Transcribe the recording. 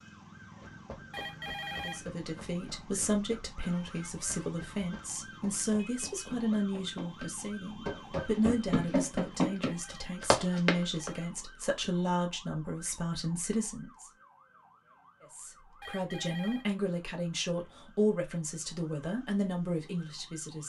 Of a defeat was subject to penalties of civil offence, and so this was quite an unusual proceeding. But no doubt it was thought dangerous to take stern measures against such a large number of Spartan citizens. "Yes," cried the general, angrily cutting short all references to the weather and the number of English visitors